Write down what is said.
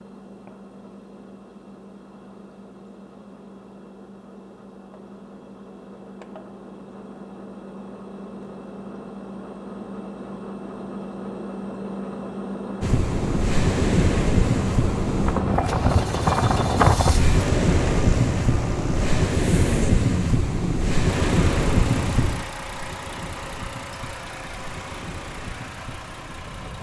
(no speech)